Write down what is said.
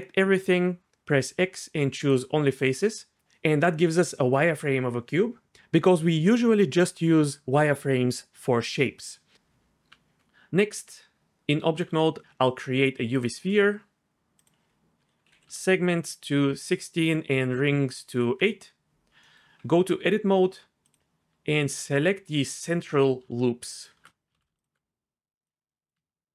everything, press X and choose only faces. And that gives us a wireframe of a cube, because we usually just use wireframes for shapes. Next, in Object Node, I'll create a UV sphere, segments to 16 and rings to 8. Go to Edit Mode and select the central loops.